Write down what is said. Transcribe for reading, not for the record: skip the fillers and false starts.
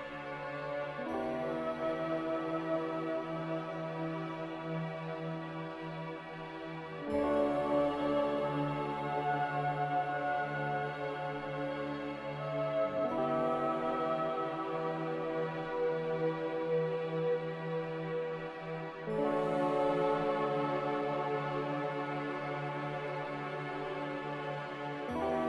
(no speech)